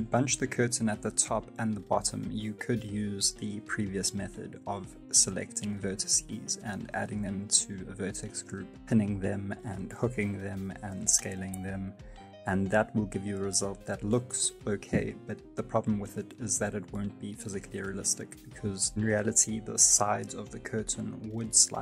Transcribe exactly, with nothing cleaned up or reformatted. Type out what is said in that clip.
To bunch the curtain at the top and the bottom, you could use the previous method of selecting vertices and adding them to a vertex group, pinning them and hooking them and scaling them, and that will give you a result that looks okay, but the problem with it is that it won't be physically realistic, because in reality the sides of the curtain would slide